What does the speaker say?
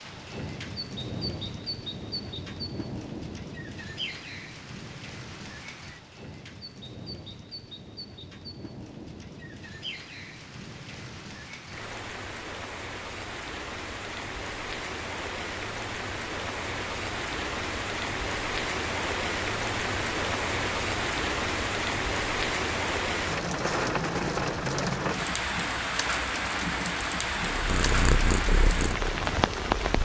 (no speech)